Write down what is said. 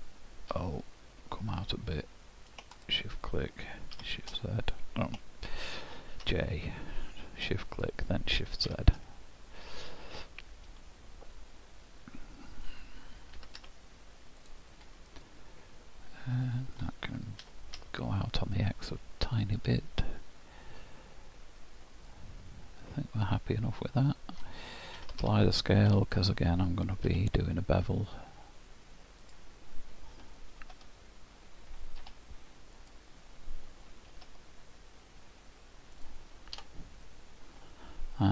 I'll come out a bit, shift click, shift Z, no, J, shift click, then shift Z. And that can go out on the X a tiny bit. I think we're happy enough with that. Apply the scale, because again I'm going to be doing a bevel.